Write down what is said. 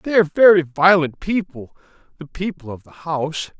They are very violent people, the people of the house.